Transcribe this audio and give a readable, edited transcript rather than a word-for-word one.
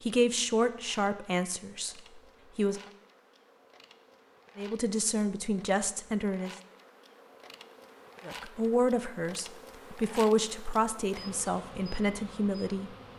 He gave short, sharp answers. He was able to discern between jest and earnest. A word of hers, before which to prostrate himself in penitent humility,